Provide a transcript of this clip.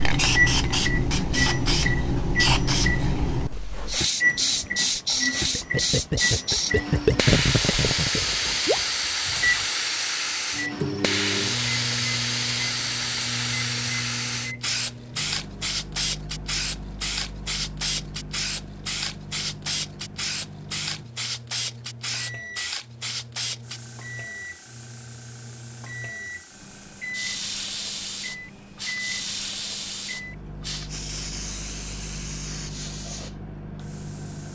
(no speech)